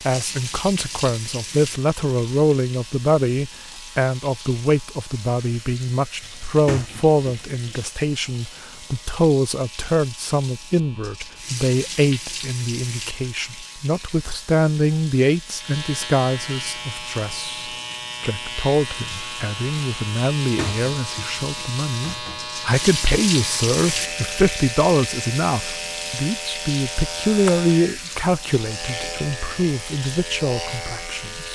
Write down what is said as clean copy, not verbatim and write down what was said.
as a consequence of this lateral rolling of the body and of the weight of the body being much thrown forward in gestation, the toes are turned somewhat inward. They aid in the indication, notwithstanding the aids and disguises of dress. Jack told him, adding with a manly air as he showed the money, "I can pay you, sir, if $50 is enough." These be peculiarly calculated to improve individual complexions.